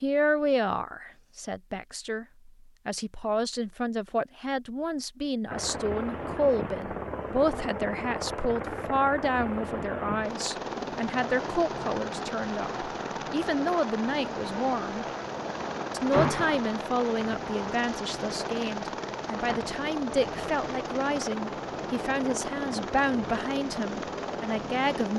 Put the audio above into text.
"Here we are," said Baxter, as he paused in front of what had once been a stone coal bin. Both had their hats pulled far down over their eyes and had their coat collars turned up, even though the night was warm. No time in following up the advantage thus gained, and by the time Dick felt like rising, he found his hands bound behind him and a gag of